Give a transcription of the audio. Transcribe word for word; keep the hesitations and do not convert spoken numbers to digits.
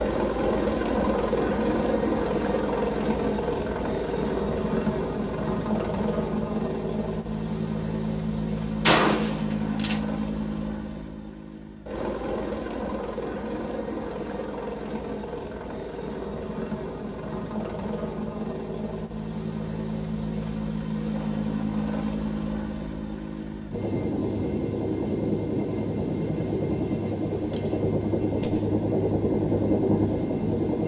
(no speech)